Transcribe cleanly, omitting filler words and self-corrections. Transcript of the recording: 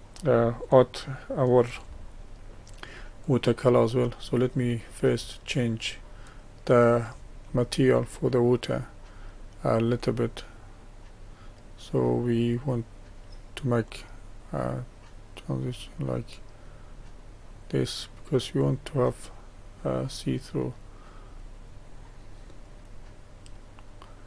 auth our watercolor as well. So let me first change the material for the water a little bit. So we want to make a transition like this, because we want to have see-through.